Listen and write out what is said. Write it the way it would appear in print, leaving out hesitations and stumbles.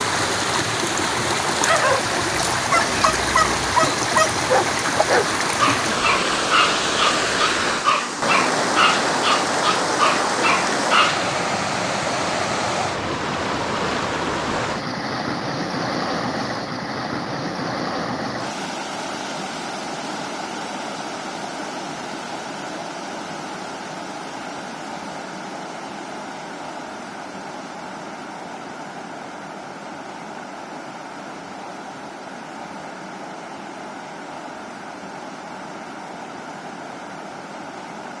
(no speech)